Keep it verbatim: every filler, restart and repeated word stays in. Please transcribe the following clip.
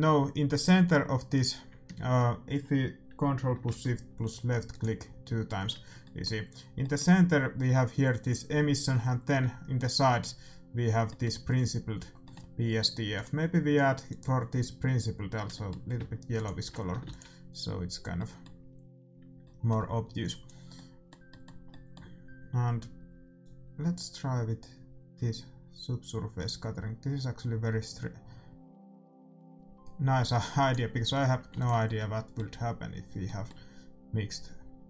no, in the center of this, uh, if we control plus shift plus left click two times, you see, in the center we have here this emission, and then in the sides we have this principled B S D F. Maybe we add for this principled also a little bit yellowish color, so it's kind of more obvious. And let's try with this subsurface scattering. This is actually very nice idea, because I have no idea what would happen if we have mixed